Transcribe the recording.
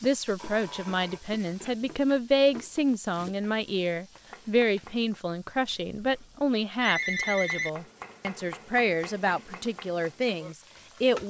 This reproach of my dependence had become a vague sing-song in my ear, very painful and crushing, but only half intelligible. Answers prayers about particular things. It